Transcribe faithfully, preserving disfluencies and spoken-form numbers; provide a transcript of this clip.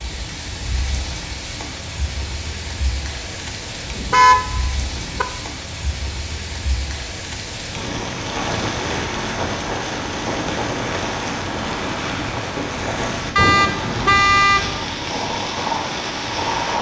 (no speech)